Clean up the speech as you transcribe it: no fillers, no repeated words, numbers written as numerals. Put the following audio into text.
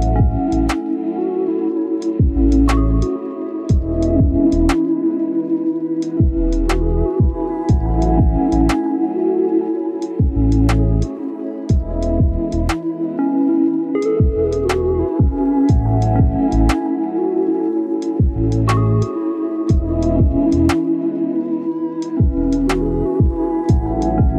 (no speech)